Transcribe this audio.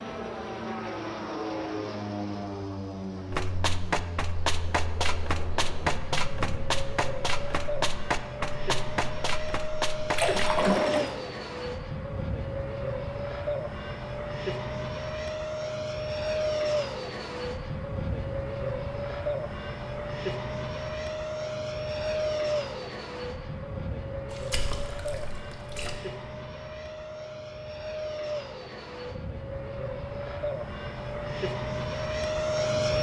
(no speech)